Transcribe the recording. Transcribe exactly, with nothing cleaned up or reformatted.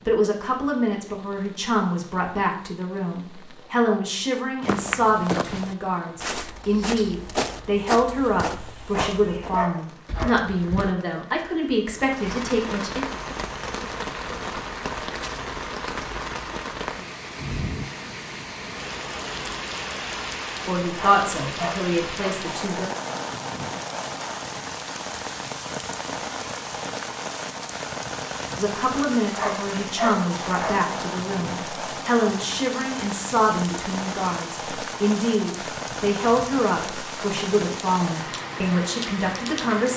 but it was a couple of minutes before her chum was brought back to the room. Helen was shivering and sobbing between the guards. Indeed, they held her up, for she would have fallen. Not being one of them, I couldn't be expected to take much interest. Or he thought so until he had placed the two girls. It was a couple of minutes before her chum was brought back to the room. Helen was shivering and sobbing between the guards. Indeed, they held her up, for she would have fallen, in which she conducted the conversation